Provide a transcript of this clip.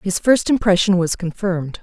His first impression was confirmed.